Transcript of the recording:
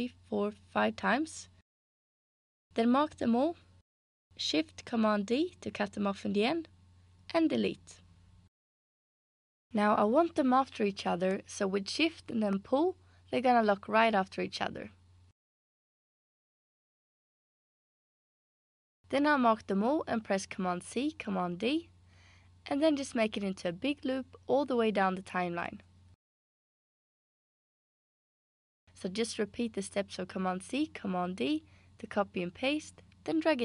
4, 5 times. Then mark them all, Shift-Command-D to cut them off in the end, and delete. Now I want them after each other, so with Shift and then pull, they're gonna lock right after each other. Then I'll mark them all and press Command-C, Command-D, and then just make it into a big loop all the way down the timeline. So just repeat the steps of Command-C, Command-D to copy and paste, then drag it